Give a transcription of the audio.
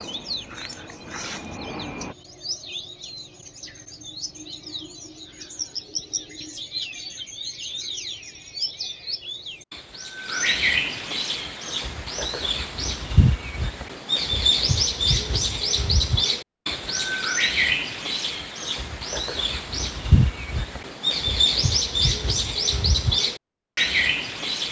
(no speech)